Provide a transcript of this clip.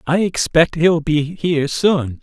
I expect he'll be here soon.